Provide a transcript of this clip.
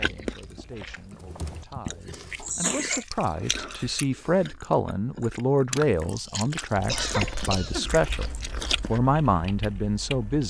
waiting for the station over the tide, and was surprised to see Fred Cullen with Lord Railes on the tracks up by the special, for my mind had been so busy